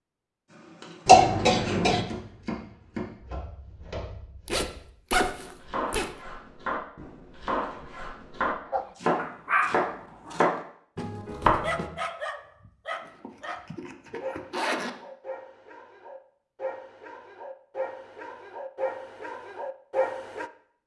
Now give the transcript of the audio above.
(no speech)